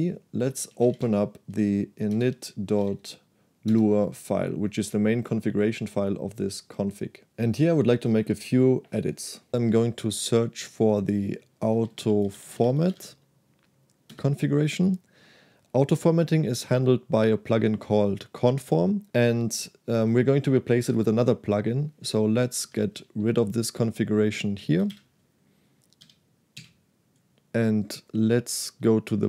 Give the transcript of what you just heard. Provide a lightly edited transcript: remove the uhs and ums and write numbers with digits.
let's open up the init.lua file, which is the main configuration file of this config. And here I would like to make a few edits. I'm going to search for the auto format configuration. Auto formatting is handled by a plugin called Conform, and we're going to replace it with another plugin. So let's get rid of this configuration here. And let's go to the